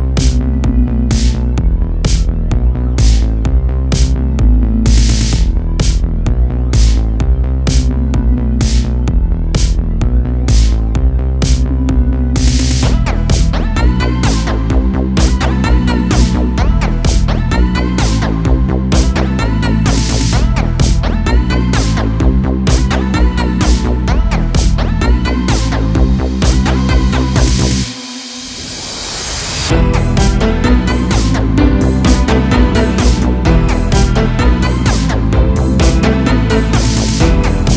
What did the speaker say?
(no speech)